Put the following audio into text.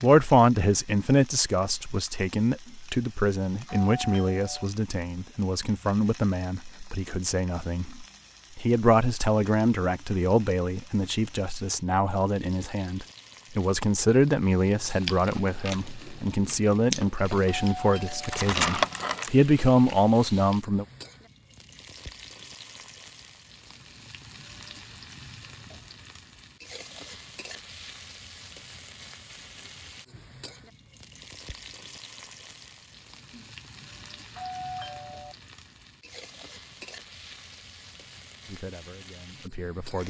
Lord Fawn, to his infinite disgust, was taken to the prison in which Melius was detained and was confronted with the man, but he could say nothing. He had brought his telegram direct to the Old Bailey, and the Chief Justice now held it in his hand. It was considered that Melius had brought it with him and concealed it in preparation for this occasion. He had become almost numb from the could ever again appear before the